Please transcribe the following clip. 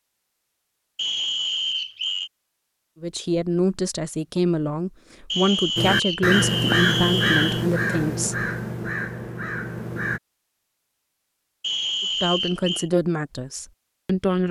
which he had noticed as he came along, one could catch a glimpse of the embankment on the Thames. He looked out and considered matters. Anton